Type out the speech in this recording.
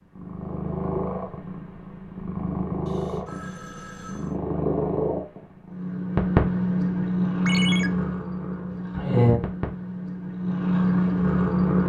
(no speech)